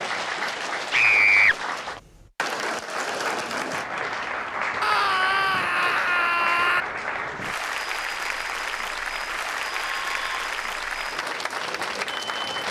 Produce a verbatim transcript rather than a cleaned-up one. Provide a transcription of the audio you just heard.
(no speech)